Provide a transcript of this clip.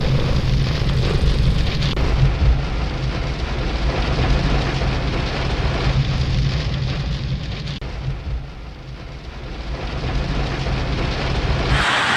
(no speech)